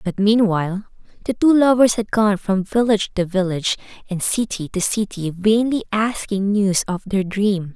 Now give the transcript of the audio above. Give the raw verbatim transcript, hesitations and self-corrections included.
But meanwhile, the two lovers had gone from village to village and city to city, vainly asking news of their dream.